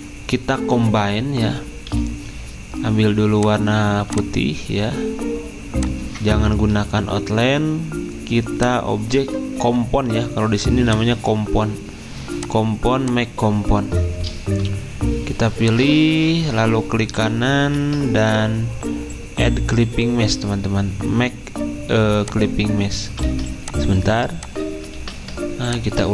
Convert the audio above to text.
kita combine ya. Ambil dulu warna putih ya, jangan gunakan outline, kita objek kompon ya. Kalau di sini namanya kompon, make kompon. Kita pilih lalu klik kanan dan add clipping mesh teman-teman, make clipping mesh. Sebentar, nah kita